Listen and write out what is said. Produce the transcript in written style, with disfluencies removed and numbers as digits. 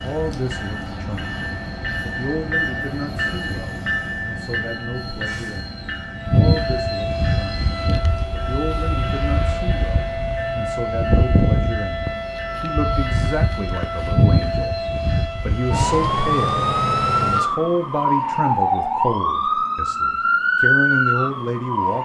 All this looked charming, but the old lady could not see well, and so had no pleasure in it. All this looked charming, but the old lady could not see well, and so had no pleasure in it. He looked exactly like a little angel, but he was so pale, and his whole body trembled with cold. Carolyn and the old lady walked